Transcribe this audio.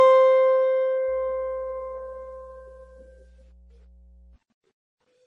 (no speech)